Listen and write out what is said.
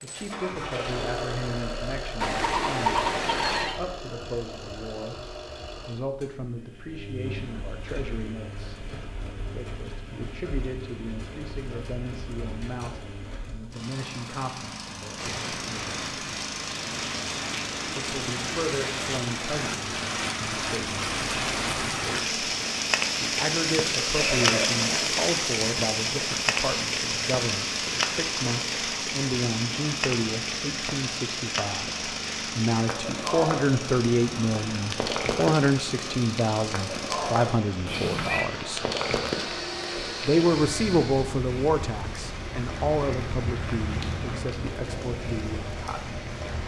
The chief difficulty apprehended in connection with the exchange up to the close of the war resulted from the depreciation of our treasury notes, which was to be attributed to the increasing redundancy of amount and the diminishing confidence of their execution. This will be further explained presently in the statement. The aggregate appropriations called for by the different departments of the government for the 6 months ending on June 30th, 1865, amounted to $438,416,504. They were receivable for the war tax and all other public duties except the export duty of cotton,